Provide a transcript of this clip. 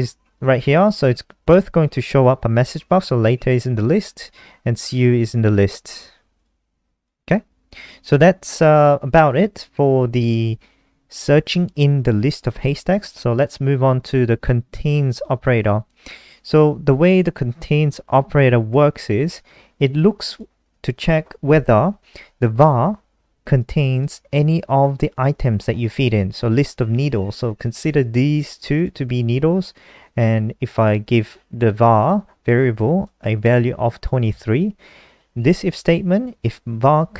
is right here. So it's both going to show up a message box. So later is in the list and see you is in the list. Okay, so that's about it for the searching in the list of haystacks. So let's move on to the contains operator. So the way the contains operator works is it looks to check whether the var contains any of the items that you feed in. So list of needles. So consider these two to be needles. And if I give the var variable a value of 23, this if statement, if var